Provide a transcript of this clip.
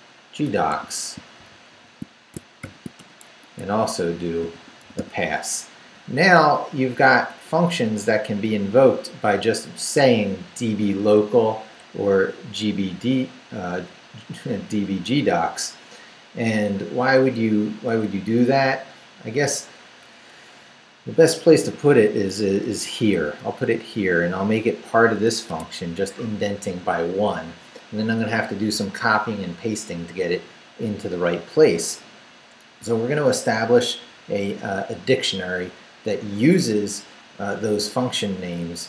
gdocs and also do the pass. Now you've got functions that can be invoked by just saying db local or db gdocs. And why would you do that? I guess the best place to put it is here. I'll put it here, and I'll make it part of this function, just indenting by 1. And then I'm going to have to do some copying and pasting to get it into the right place. So we're going to establish a dictionary that uses those function names